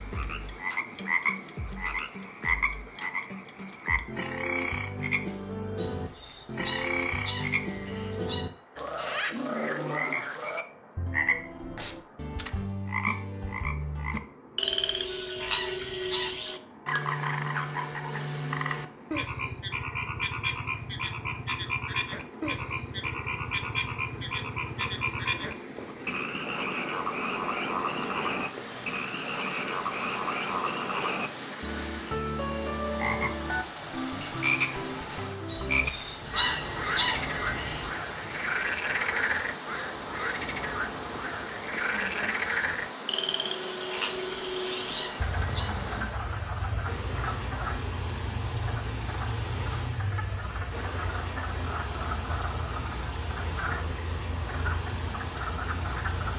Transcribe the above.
(no speech)